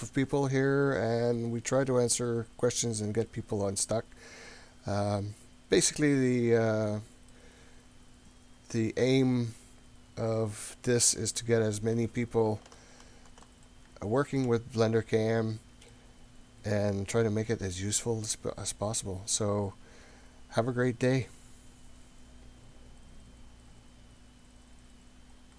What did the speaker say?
of people here, and we try to answer questions and get people unstuck. Basically, the aim of this is to get as many people working with Blender CAM and try to make it as useful as possible. So have a great day.